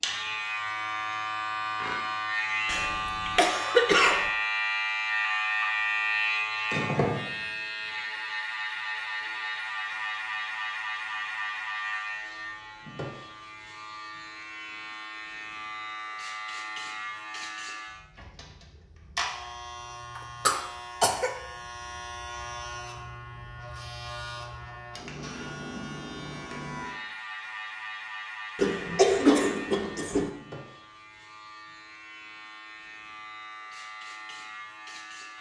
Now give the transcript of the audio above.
(no speech)